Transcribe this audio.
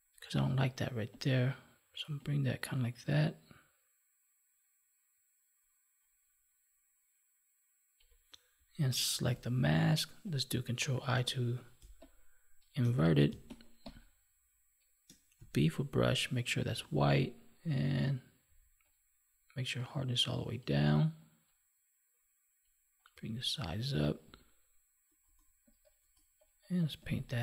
because I don't like that right there. So I'm bring that kind of like that. And select the mask. Let's do Control I to invert it. B for brush, make sure that's white, and make sure hardness all the way down. Bring the size up. And let's paint that.